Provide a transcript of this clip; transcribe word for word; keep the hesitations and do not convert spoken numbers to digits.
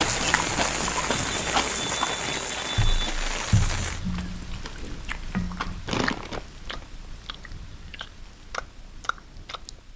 (no speech)